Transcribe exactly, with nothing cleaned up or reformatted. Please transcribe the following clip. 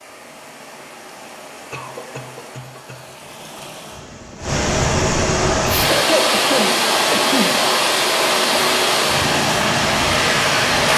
(no speech)